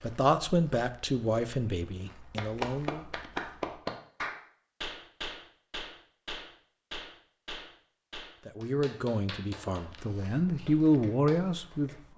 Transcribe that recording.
But thoughts went back to wife and baby in a lonely that we were going to be farming the land. He will worry us with